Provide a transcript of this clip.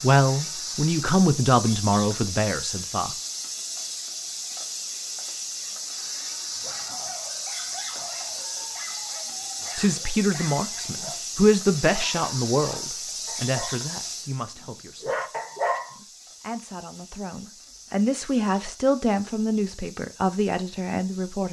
"Well, when you come with Dobbin tomorrow for the bear," said the fox. "'Tis Peter the marksman, who is the best shot in the world, and after that you must help yourself." And sat on the throne. And this we have still damp from the newspaper of the editor and the reporter.